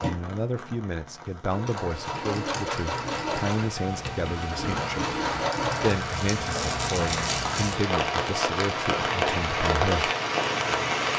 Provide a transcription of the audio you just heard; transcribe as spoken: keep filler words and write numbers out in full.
and in another few minutes he had bound the boy securely to the tree, tying his hands together with his handkerchief. Then Mantis, growing indignant at this severe treatment, returned upon him.